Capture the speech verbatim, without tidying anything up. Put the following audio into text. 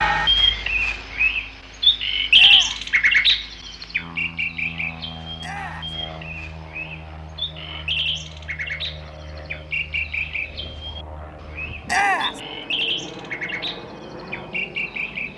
(no speech)